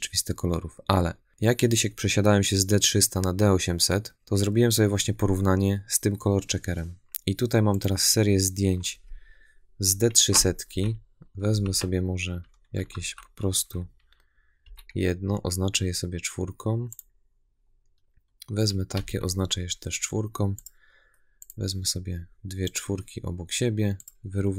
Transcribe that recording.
oczywiste kolorów, ale ja kiedyś jak przesiadałem się z D300 na D800, to zrobiłem sobie właśnie porównanie z tym color checkerem. I tutaj mam teraz serię zdjęć z D300. Wezmę sobie może jakieś po prostu jedno, oznaczę je sobie 4. Wezmę takie, oznaczę je też 4. Wezmę sobie 2 czwórki obok siebie, wyrównam